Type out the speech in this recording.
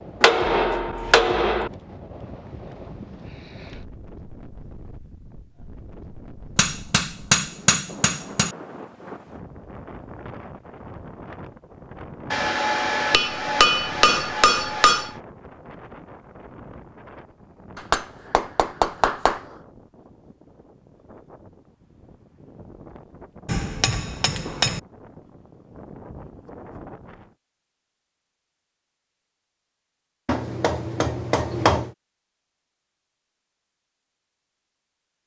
(no speech)